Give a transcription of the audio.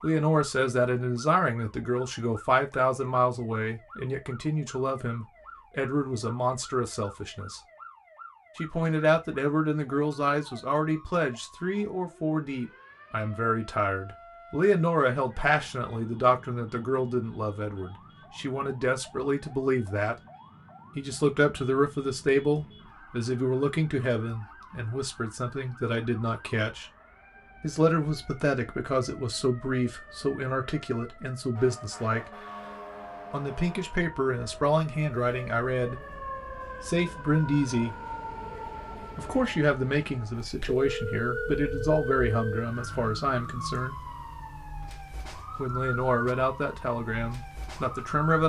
Leonora says that in desiring that the girl should go 5,000 miles away and yet continue to love him, Edward was a monster of selfishness. She pointed out that Edward in the girl's eyes was already pledged 3 or 4 deep. "I am very tired." Leonora held passionately the doctrine that the girl didn't love Edward. She wanted desperately to believe that. He just looked up to the roof of the stable, as if he were looking to heaven, and whispered something that I did not catch. His letter was pathetic because it was so brief, so inarticulate, and so businesslike. On the pinkish paper in a sprawling handwriting I read, "Safe Brindisi. Of course you have the makings of a situation here, but it is all very humdrum as far as I am concerned." When Leonora read out that telegram, not the tremor of